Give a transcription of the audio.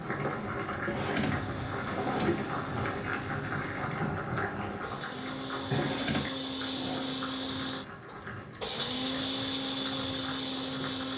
(no speech)